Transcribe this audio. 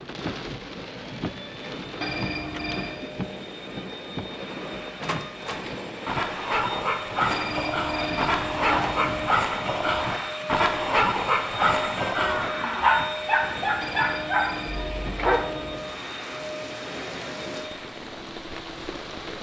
(no speech)